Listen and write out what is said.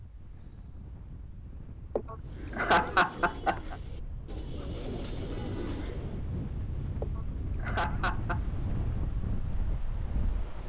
(no speech)